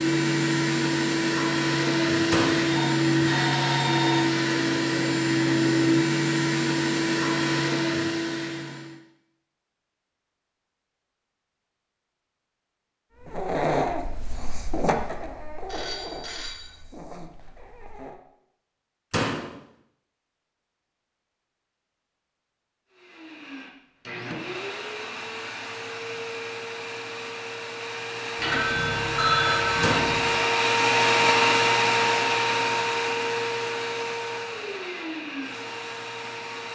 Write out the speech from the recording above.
(no speech)